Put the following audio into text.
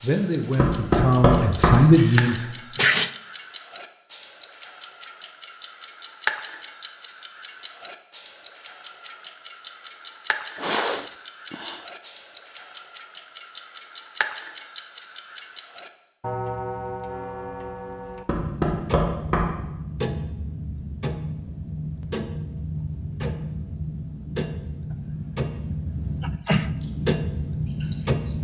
Then they went to town and signed the deeds.